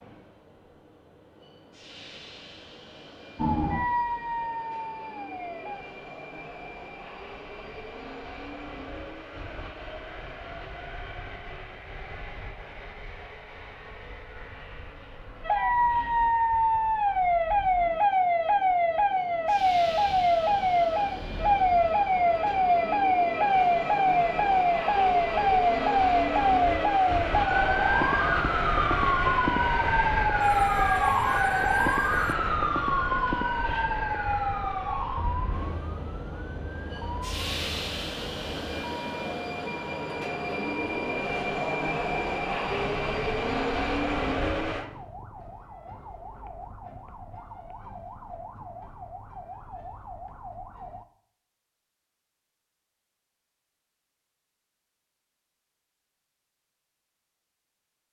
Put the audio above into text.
(no speech)